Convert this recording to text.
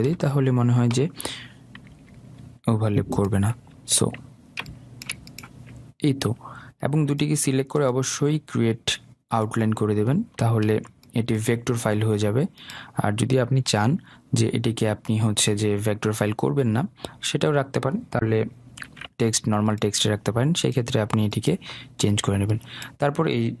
দিই তাহলে মনে হয় যে ওভারল্যাপ করবে না। সো এই তো, এবং দুটিকে সিলেক্ট করে অবশ্যই ক্রিয়েট আউটলাইন করে দেবেন, তাহলে এটি ভেক্টর ফাইল হয়ে যাবে। আর যদি আপনি চান যে এটিকে আপনি যে ভেক্টর ফাইল করবেন না সেটাও রাখতে পারেন, তাহলে টেক্সট নর্মাল টেক্সটে রাখতে পারেন, সেই ক্ষেত্রে আপনি এটিকে চেঞ্জ করে নেবেন। তারপর এই